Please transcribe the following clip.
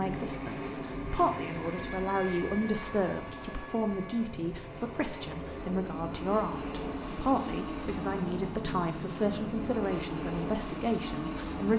my existence, partly in order to allow you undisturbed to perform the duty of a Christian in regard to your art, partly because I needed the time for certain considerations and investigations in